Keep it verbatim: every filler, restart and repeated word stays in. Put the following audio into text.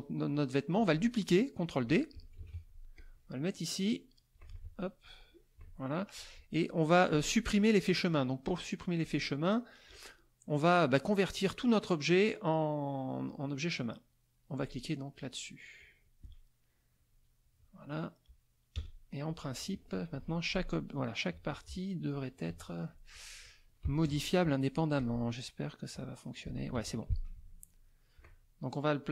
notre vêtement, on va le dupliquer, contrôle D. On va le mettre ici. Hop, voilà. Et on va euh, supprimer l'effet chemin. Donc pour supprimer l'effet chemin, on va bah, convertir tout notre objet en, en objet chemin. On va cliquer donc là-dessus. Voilà. Et en principe, maintenant, chaque, voilà, chaque partie devrait être modifiable indépendamment. J'espère que ça va fonctionner. Ouais, c'est bon. Donc on va le